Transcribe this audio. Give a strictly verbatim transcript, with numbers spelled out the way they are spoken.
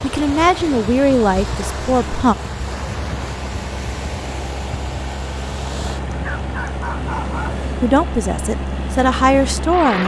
You can imagine the weary life this poor pump who don't possess it set a higher store on